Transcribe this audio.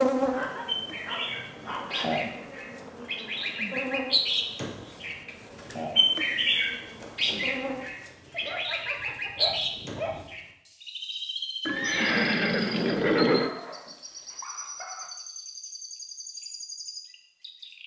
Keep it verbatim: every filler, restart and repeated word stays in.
(no speech)